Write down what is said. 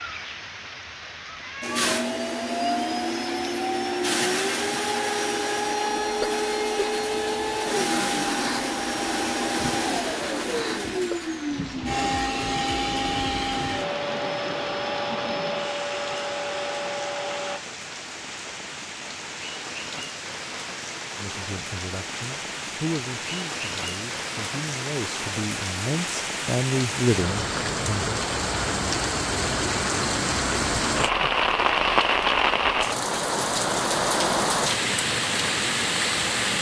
Who was refused to believe the human race to be immense family living together.